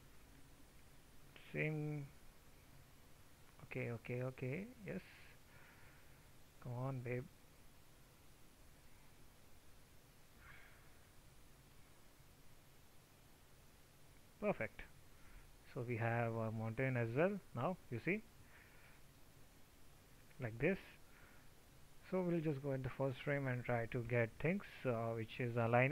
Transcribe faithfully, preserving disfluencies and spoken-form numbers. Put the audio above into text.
Same. Okay, okay, okay. Yes. Come on, babe. Perfect. So we have a mountain as well now, you see, like this. So we'll just go in the first frame and try to get things uh, which is aligning.